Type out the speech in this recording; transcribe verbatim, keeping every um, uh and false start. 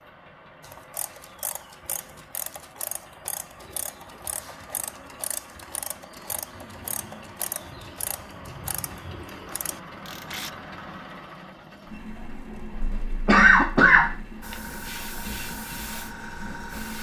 (no speech)